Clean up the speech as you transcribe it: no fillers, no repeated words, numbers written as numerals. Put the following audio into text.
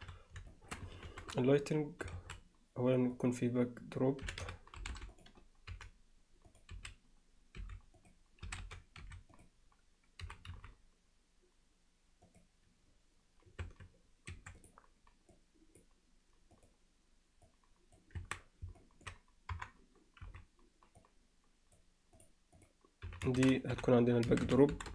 اللايتنج اولا يكون في باك دروب، دي هتكون عندنا الباك دروب.